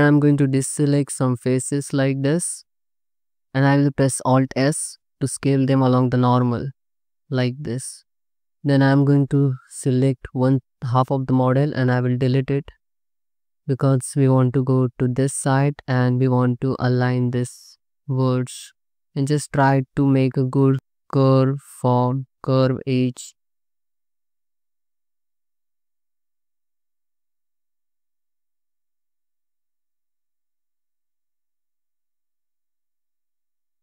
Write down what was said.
I'm going to deselect some faces like this, and I will press Alt S to scale them along the normal like this. Then I'm going to select one half of the model and I will delete it, because we want to go to this side and we want to align this words, and just try to make a good curve form, curve edge.